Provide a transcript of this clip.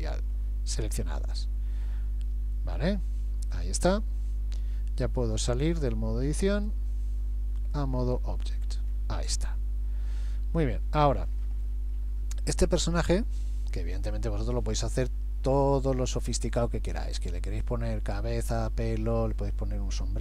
seleccionadas. Vale, ahí está. Ya puedo salir del modo edición a modo object. Ahí está. Muy bien, ahora este personaje, que evidentemente vosotros lo podéis hacer todo lo sofisticado que queráis, que le queréis poner cabeza, pelo, le podéis poner un sombrero.